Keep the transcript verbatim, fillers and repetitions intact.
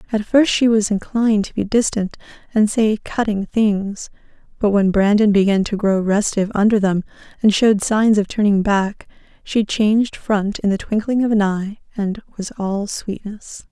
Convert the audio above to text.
At first she was inclined to be distant and say cutting things, but when Brandon began to grow restive under them and showed signs of turning back, she changed front in the twinkling of an eye and was all sweetness.